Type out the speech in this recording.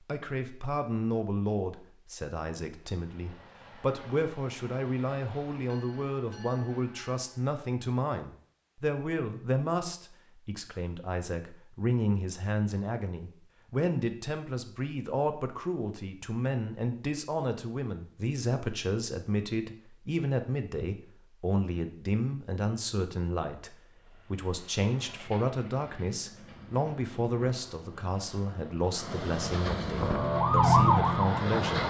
"I crave pardon, noble lord," said Isaac, timidly, "but wherefore should I rely wholly on the word of one who will trust nothing to mine?" "There must!" exclaimed Isaac, wringing his hands in agony. "When did Templars breathe aught but cruelty to men and dishonour to women? These apertures admitted, even at midday, only a dim and uncertain light, which was changed for utter darkness long before the rest of the castle had lost the blessing of day. Percy had found leisure